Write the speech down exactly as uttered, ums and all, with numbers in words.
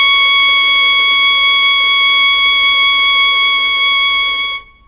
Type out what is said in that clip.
(no speech)